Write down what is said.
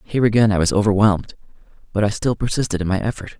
Here again I was overwhelmed, but I still persisted in my effort.